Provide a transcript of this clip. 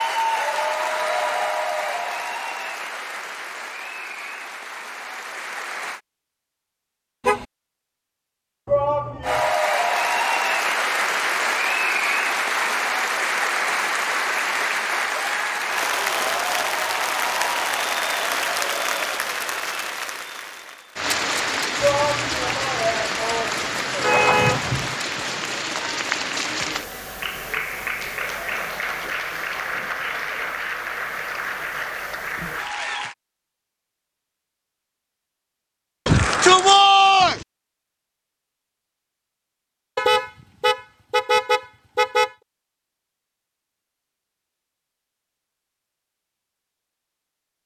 (no speech)